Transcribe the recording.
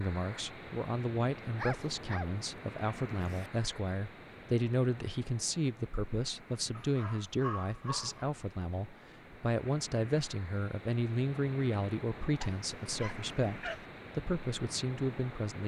The marks were on the white and breathless countenance of Alfred Lamel, Esquire. They denoted that he conceived the purpose of subduing his dear wife, Mrs. Alfred Lamel, by at once divesting her of any lingering reality or pretense of self-respect. The purpose would seem to have been presently